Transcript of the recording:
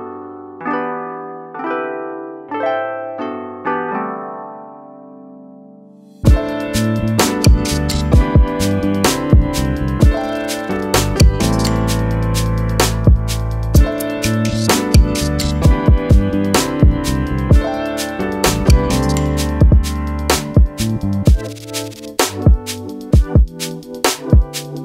(no speech)